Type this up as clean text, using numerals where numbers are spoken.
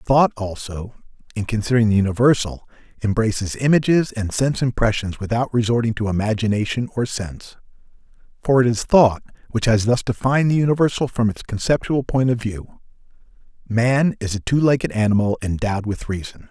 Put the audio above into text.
Thought also, in considering the universal, embraces images and sense impressions without resorting to imagination or sense. For it is thought which has thus defined the universal from its conceptual point of view. Man is a two-legged animal endowed with reason.